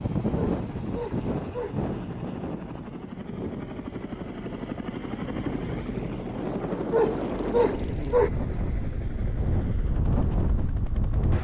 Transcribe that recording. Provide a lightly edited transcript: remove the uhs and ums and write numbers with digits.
(no speech)